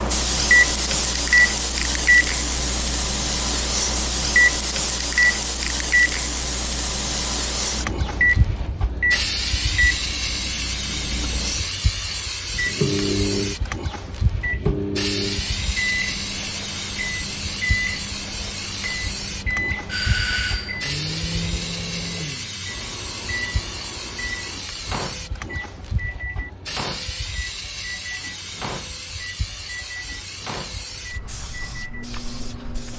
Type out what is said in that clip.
(no speech)